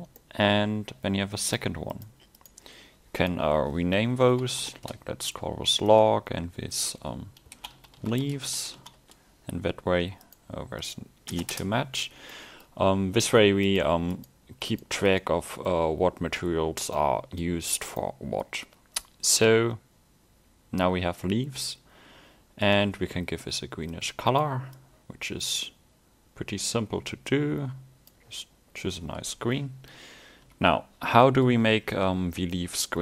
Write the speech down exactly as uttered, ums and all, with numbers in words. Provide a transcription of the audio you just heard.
and then you have a second one. You can uh, rename those, like let's call this log and this um, leaves, and that way uh, there's an E to match. Um, this way we um, keep track of uh, what materials are used for what. So now we have leaves, and we can give this a greenish color, which is pretty simple to do. Just choose a nice green. Now, how do we make um, the leaves green?